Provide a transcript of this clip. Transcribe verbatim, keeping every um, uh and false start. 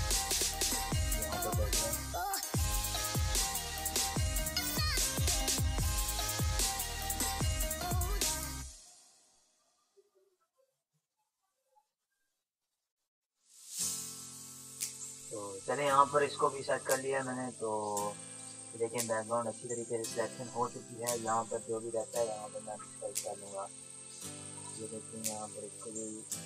तो चले यहाँ पर इसको भी सेट कर लिया मैंने। तो देखिए बैकग्राउंड अच्छी तरीके से सिलेक्शन हो चुकी है। यहाँ पर जो भी रहता है यहाँ पर मैं सेट कर लूँगा। ये देखिए यहाँ पर इसको भी